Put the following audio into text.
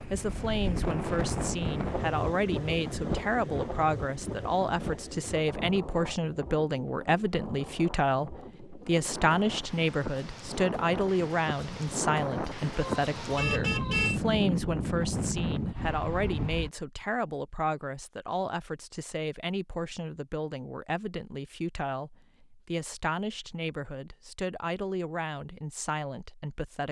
as the flames, when first seen, had already made so terrible a progress that all efforts to save any portion of the building were evidently futile. The astonished neighborhood stood idly around in silent and pathetic wonder. Flames, when first seen, had already made so terrible a progress that all efforts to save any portion of the building were evidently futile. The astonished neighborhood stood idly around in silent and pathetic